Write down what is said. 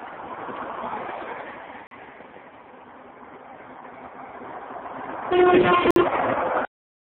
(no speech)